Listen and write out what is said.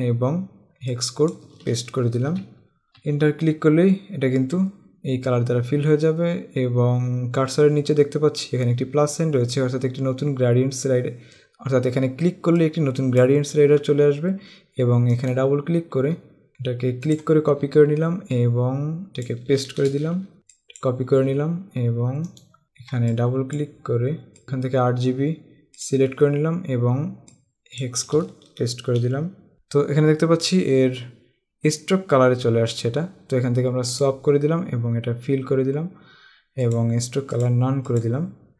এবং hex code paste করে দিলাম। এন্টার ক্লিক করলেই এটা কিন্তু এই কালার দ্বারা ফিল হয়ে যাবে এবং কার্সারের নিচে দেখতে পাচ্ছি এখানে একটি প্লাস সাইন রয়েছে, অর্থাৎ একটি নতুন গ্রেডিয়েন্ট স্লাইডে, অর্থাৎ এখানে ক্লিক করলে একটি নতুন গ্রেডিয়েন্ট স্লাইডার চলে আসবে এবং এখানে ডাবল ক্লিক করে এটাকে ক্লিক করে কপি করে নিলাম এবং এটাকে পেস্ট করে দিলাম, কপি করে নিলাম এবং এখানে ডাবল ক্লিক করে এখান থেকে 8GB সিলেক্ট করে নিলাম এবং হেক্স কোড পেস্ট করে দিলাম। তো এখানে দেখতে পাচ্ছি এর স্ট্রোক কালারে চলে আসছে এটা। তো এখান থেকে আমরা সোয়াপ করে দিলাম এবং এটা ফিল করে দিলাম এবং স্ট্রোক কালার নান করে দিলাম।